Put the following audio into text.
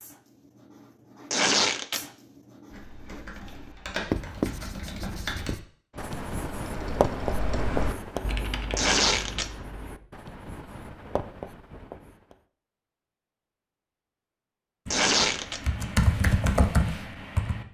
(no speech)